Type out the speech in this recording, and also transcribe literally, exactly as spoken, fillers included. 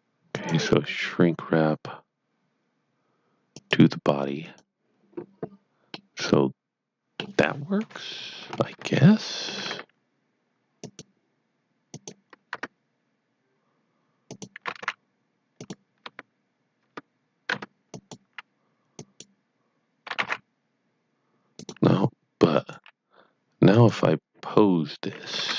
Okay, so shrink wrap to the body. So that works, I guess. No, but now if I pose this,